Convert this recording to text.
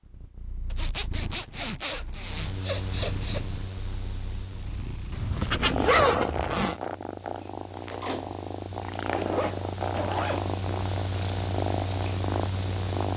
(no speech)